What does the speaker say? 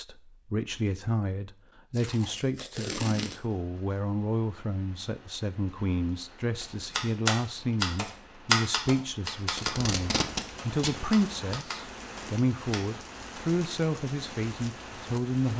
richly attired, led him straight to the private hall, where on royal thrones sat the 7 queens. Dressed as he had last seen them, he was speechless with surprise, until the princess, coming forward, threw herself at his feet and told him the